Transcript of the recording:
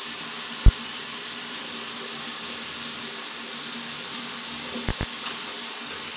(no speech)